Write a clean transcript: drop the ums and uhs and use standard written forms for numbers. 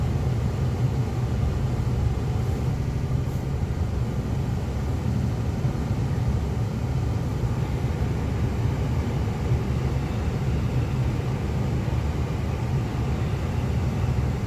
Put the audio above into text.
(no speech)